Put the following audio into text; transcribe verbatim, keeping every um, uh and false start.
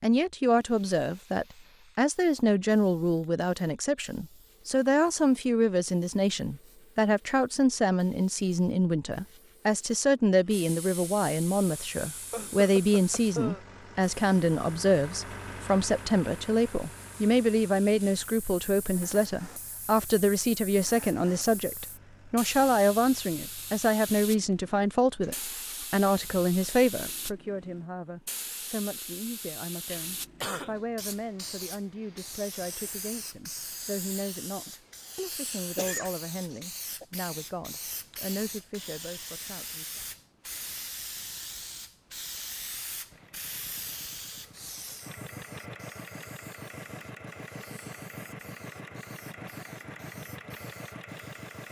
And yet you are to observe that, as there is no general rule without an exception, so there are some few rivers in this nation that have trouts and salmon in season in winter, as 'tis certain there be in the River Wye in Monmouthshire, where they be in season, as Camden observes, from September till April. You may believe I made no scruple to open his letter, after the receipt of your second on this subject, nor shall I of answering it, as I have no reason to find fault with it. An article in his favour procured him, however, so much the easier, I must own, by way of amends for the undue displeasure I took against him, though he knows it not. I was fishing with old Oliver Henley, now with God, a noted fisher both for trout and...